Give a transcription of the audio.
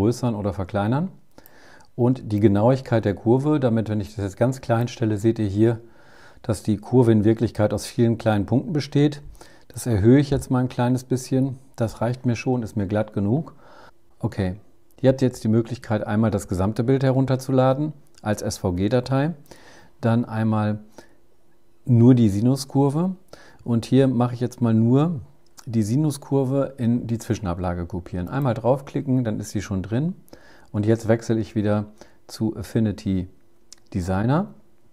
vergrößern oder verkleinern. Und die Genauigkeit der Kurve, damit, wenn ich das jetzt ganz klein stelle, seht ihr hier, dass die Kurve in Wirklichkeit aus vielen kleinen Punkten besteht. Das erhöhe ich jetzt mal ein kleines bisschen. Das reicht mir schon, ist mir glatt genug. Okay, ihr habt jetzt die Möglichkeit, einmal das gesamte Bild herunterzuladen als SVG-Datei. Dann einmal nur die Sinuskurve. Und hier mache ich jetzt mal nur die Sinuskurve in die Zwischenablage kopieren. Einmal draufklicken, dann ist sie schon drin. Und jetzt wechsle ich wieder zu Affinity Designer.